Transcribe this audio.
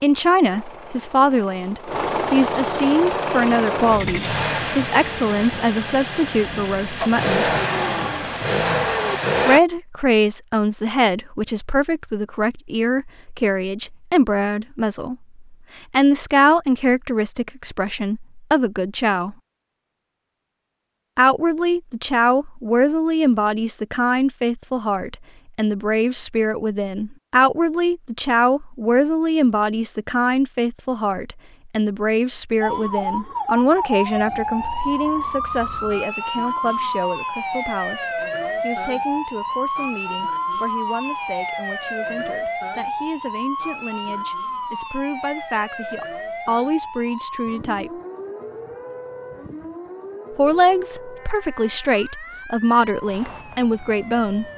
In China, his fatherland, he is esteemed for another quality, his excellence as a substitute for roast mutton. Red Craze owns the head, which is perfect with the correct ear carriage and broad muzzle, and the scowl and characteristic expression of a good Chow. Outwardly, the Chow worthily embodies the kind, faithful heart and the brave spirit within. Outwardly, the Chow worthily embodies the kind, faithful heart and the brave spirit within. On one occasion, after competing successfully at the Kennel Club show at the Crystal Palace, he was taken to a coursing meeting where he won the stake in which he was entered. That he is of ancient lineage is proved by the fact that he always breeds true to type. Forelegs perfectly straight, of moderate length, and with great bone.